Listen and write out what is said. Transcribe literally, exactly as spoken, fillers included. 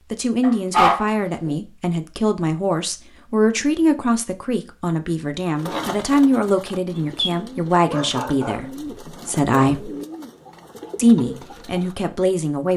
The two Indians who had fired at me and had killed my horse were retreating across the creek on a beaver dam. By the time you are located in your camp, your wagon shall be there, said I. See me, and who kept blazing away